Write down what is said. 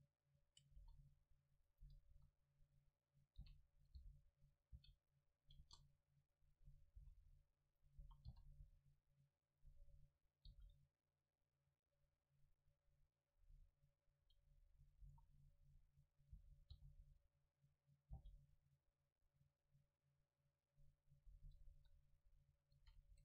(no speech)